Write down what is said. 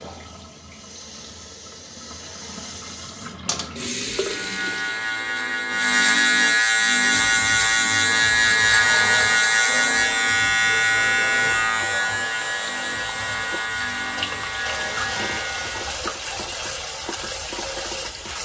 (no speech)